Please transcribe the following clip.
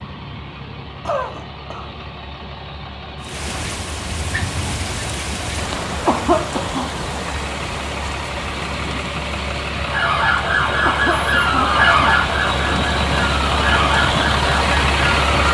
(no speech)